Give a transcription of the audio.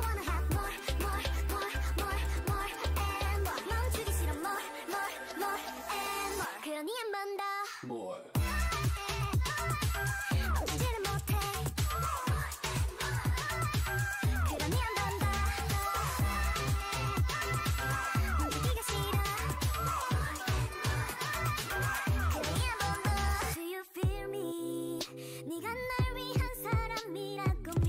(no speech)